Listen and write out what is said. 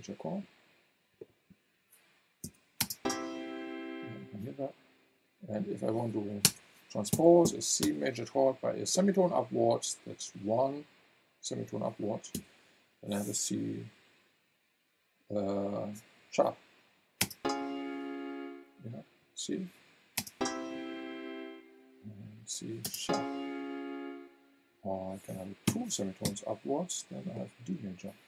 주고 and if I want to transpose a C major chord by a semitone upwards, that's 1 semitone upwards, and I have a C sharp. Yeah, C and C sharp. Or I can have 2 semitones upwards, then I have D major.